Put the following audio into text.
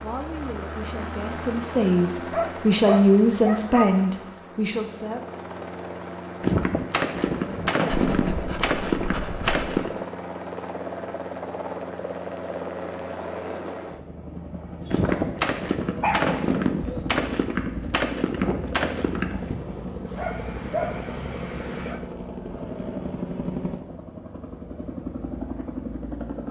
While we live, we shall get and save, we shall use and spend, we shall serve.